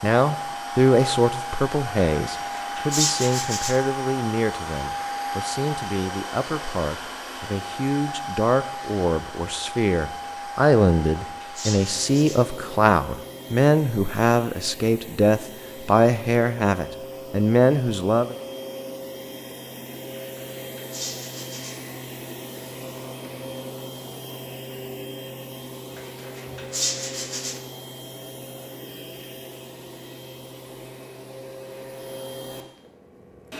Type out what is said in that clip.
Now, through a sort of purple haze, could be seen comparatively near to them what seemed to be the upper part of a huge dark orb or sphere, islanded in a sea of cloud. Men who have escaped death by a hair have it, and men whose love